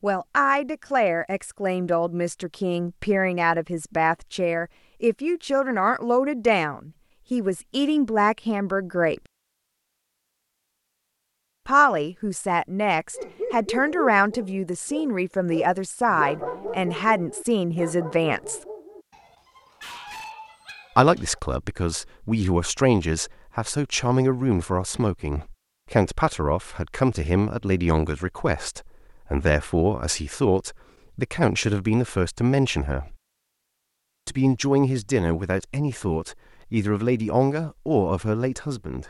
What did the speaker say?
"Well, I declare," exclaimed old Mr. King, peering out of his bath chair, "if you children aren't loaded down." He was eating black Hamburg grape. Polly, who sat next, had turned around to view the scenery from the other side and hadn't seen his advance. "I like this club because we who are strangers have so charming a room for our smoking." Count Pateroff had come to him at Lady Ongar's request, and therefore, as he thought, the Count should have been the first to mention her. To be enjoying his dinner without any thought either of Lady Ongar or of her late husband.